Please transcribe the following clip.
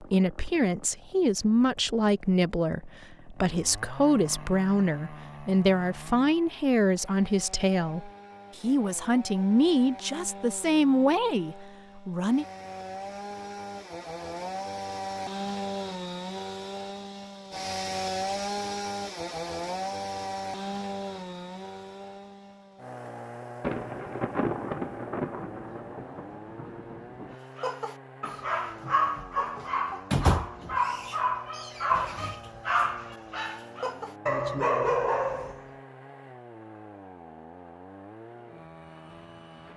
In appearance, he is much like Nibbler, but his coat is browner, and there are fine hairs on his tail. He was hunting me just the same way, running.